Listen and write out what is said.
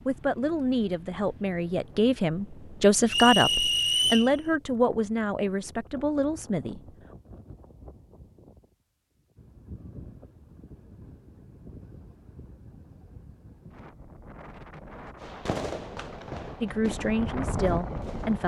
With but little need of the help Mary yet gave him, Joseph got up and led her to what was now a respectable little smithy. He grew strangely still and felt